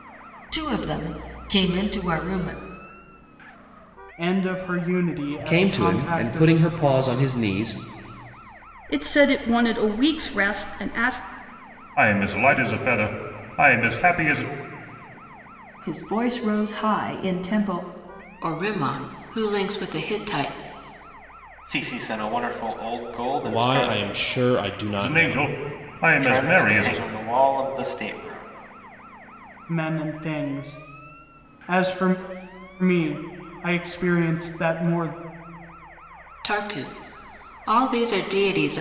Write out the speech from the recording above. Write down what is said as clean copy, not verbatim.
2 of them came into our room and of her unity came to him and putting her paws on his knees. It said it wanted a week's rest and asked, I am as light as a feather. I am as happy as a... His voice rose high in tempo. Orima, who links with the Hittite. Sisi sent a wonderful old gold and why, I am sure I do not know. As an angel, I am as merry as on the wall of the stateroom. Men and things. As for me, I experienced that more. Tarku. All these are deities